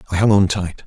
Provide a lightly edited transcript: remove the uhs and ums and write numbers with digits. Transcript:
I hung on tight.